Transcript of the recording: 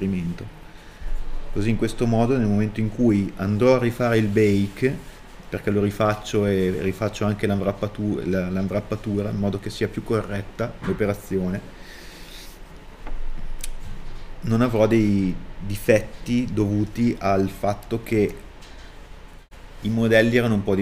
Così in questo modo, nel momento in cui andrò a rifare il bake, perché lo rifaccio e rifaccio anche l'anvrappatura in modo che sia più corretta l'operazione, non avrò dei difetti dovuti al fatto che i modelli erano un po'